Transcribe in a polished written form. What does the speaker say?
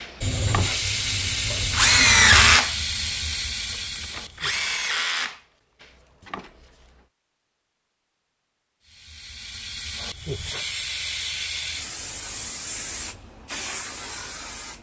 (no speech)